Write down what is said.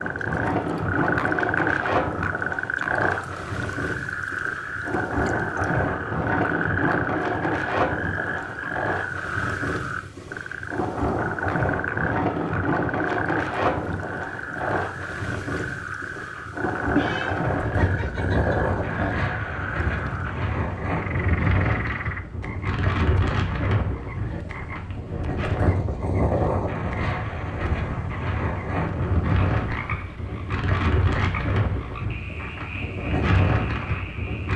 (no speech)